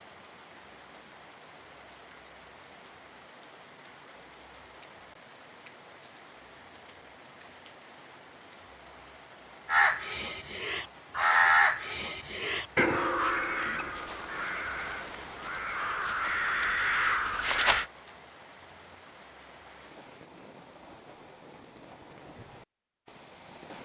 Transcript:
(no speech)